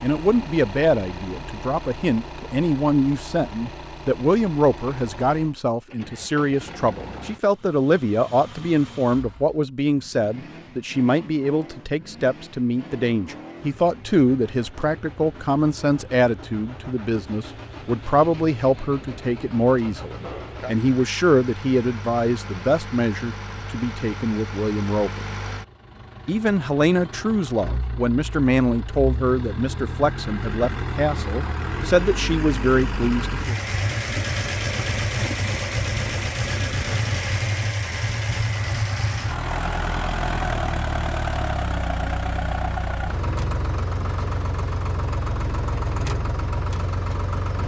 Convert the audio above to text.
and it wouldn't be a bad idea to drop a hint to anyone you send that William Roper has got himself into serious trouble. She felt that Olivia ought to be informed of what was being said, that she might be able to take steps to meet the danger. He thought, too, that his practical, common-sense attitude to the business would probably help her to take it more easily, and he was sure that he had advised the best measure to be taken with William Roper. Even Helena Truslove, when Mr. Manley told her that Mr. Flexen had left the castle, said that she was very pleased to hear it.